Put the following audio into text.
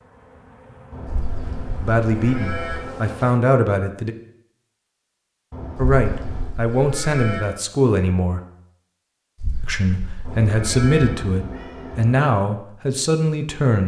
Badly beaten. I found out about it the day. Right, I won't send him to that school anymore. And had submitted to it, and now had suddenly turned